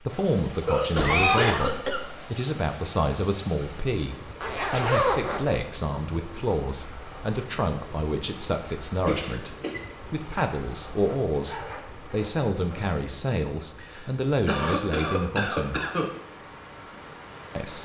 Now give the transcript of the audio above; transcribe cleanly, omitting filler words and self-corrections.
The form of the coccinelle is oval. It is about the size of a small pea, and has 6 legs armed with claws, and a trunk by which it sucks its nourishment, with paddles or oars. They seldom carry sails, and the loading is laid in the bottom.